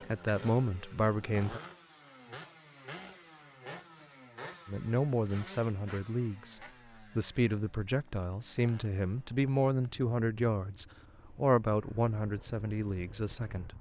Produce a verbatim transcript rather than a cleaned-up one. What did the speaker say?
At that moment Barbicane at no more than seven hundred leagues. The speed of the projectile seemed to him to be more than two hundred yards, or about one hundred seventy leagues a second.